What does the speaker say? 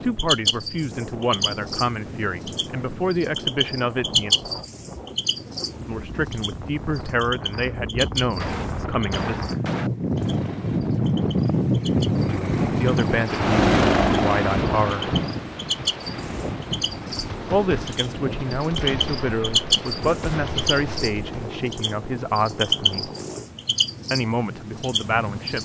Two parties were fused into one by their common fury, and before the exhibition of it, the were stricken with deeper terror than they had yet known coming of this. The other bandit with wide-eyed horror. All this against which he now inveighed so bitterly was but a necessary stage in the shaping of his odd destiny. Any moment to behold the battling ship